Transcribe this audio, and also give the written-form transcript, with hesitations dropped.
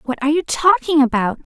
What are you talking about?